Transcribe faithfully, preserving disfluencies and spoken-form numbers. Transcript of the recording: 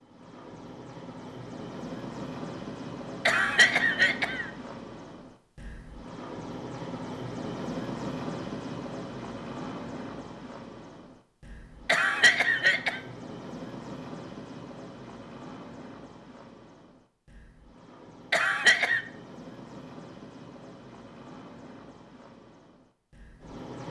(no speech)